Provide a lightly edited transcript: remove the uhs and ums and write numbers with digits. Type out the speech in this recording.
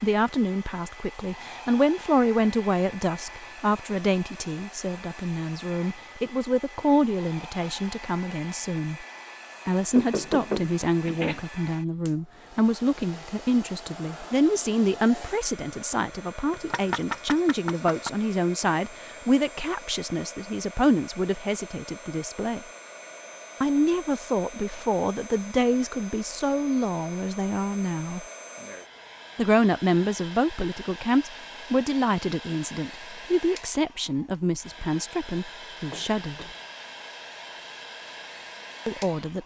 The afternoon passed quickly, and when Florrie went away at dusk, after a dainty tea served up in Nan's room, it was with a cordial invitation to come again soon. Allison had stopped in his angry walk up and down the room, and was looking at her interestedly. Then was seen the unprecedented sight of a party agent challenging the votes on his own side with a captiousness that his opponents would have hesitated to display. "I never thought before that the days could be so long as they are now." The grown-up members of both political camps were delighted at the incident, with the exception of Mrs. Panstreppon, who shuddered. Order that